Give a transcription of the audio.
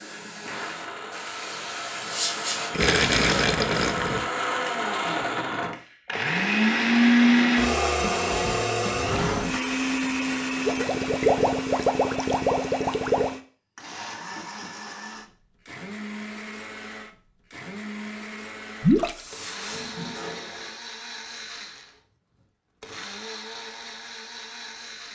(no speech)